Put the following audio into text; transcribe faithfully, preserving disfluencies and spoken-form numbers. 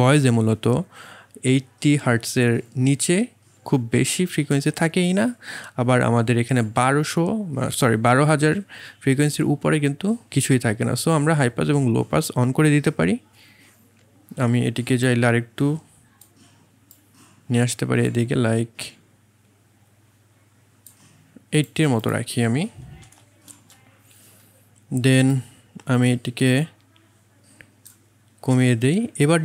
ভয়েসে মূলত এইটটি হার্টসের নিচে খুব বেশি ফ্রিকোয়েন্সি থাকেই না, আবার আমাদের এখানে বারোশো সরি বারো হাজার ফ্রিকোয়েন্সির উপরে কিন্তু কিছুই থাকে না। সো আমরা হাই পাস এবং লো পাস অন করে দিতে পারি। আমি এটিকে চাইলে আরেকটু নিয়ে আসতে পারি এদিকে, লাইক এইটটির মতো রাখি আমি। দেন আমি এটিকে কমিয়ে দিই। এবার